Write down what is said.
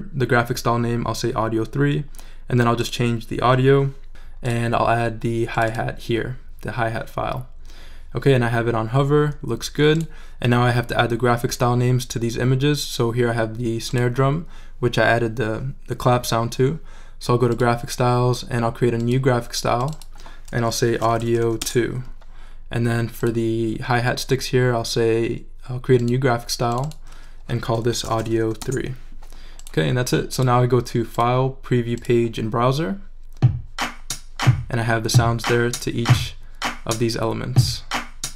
the graphic style name, I'll say audio 3, and then I'll just change the audio, and I'll add the hi-hat here, the hi-hat file. Okay, and I have it on hover, looks good. And now I have to add the graphic style names to these images. So here I have the snare drum, which I added the clap sound to. So I'll go to graphic styles and I'll create a new graphic style and I'll say audio 2. And then for the hi-hat sticks here, I'll create a new graphic style and call this audio 3. Okay, and that's it. So now I go to File, Preview Page in Browser, and I have the sounds there to each of these elements.